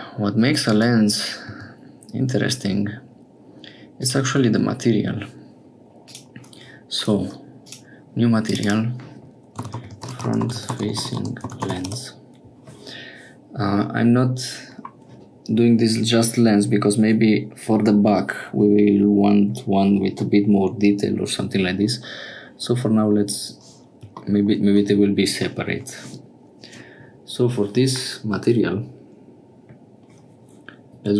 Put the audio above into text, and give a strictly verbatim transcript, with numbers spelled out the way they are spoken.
what makes a lens interesting is actually the material. So, new material, front-facing lens. Uh, I'm not doing this just lens because maybe for the back we will want one with a bit more detail or something like this. So for now, let's maybe maybe they will be separate. So for this material, let's